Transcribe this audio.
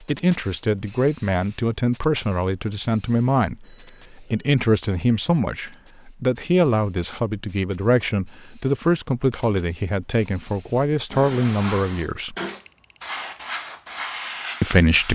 It interested the great man to attend personally to the San Tome mine. It interested him so much that he allowed this hobby to give a direction to the first complete holiday he had taken for quite a startling number of years. He finished